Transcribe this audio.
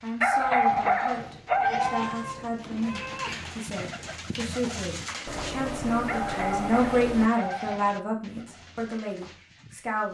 I'm sorry if I hurt. It's that's hard for me, he said, persuasively. Count's knowledge is no great matter for a lad of Upmeads, or the lady, scowling.